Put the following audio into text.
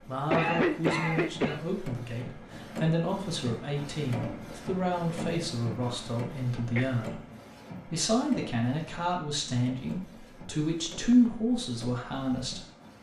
Margaret was launched an open gate, and an officer of 18, with the round face of a Rostov, entered the yard. Beside the cannon a cart was standing, to which 2 horses were harnessed.